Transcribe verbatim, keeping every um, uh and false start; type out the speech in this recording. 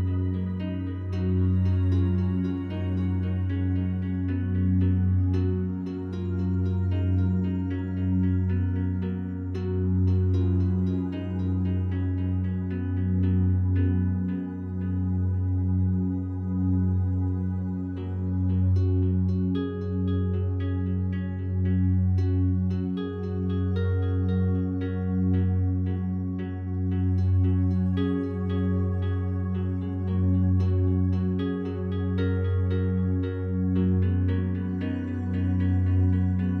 (no speech)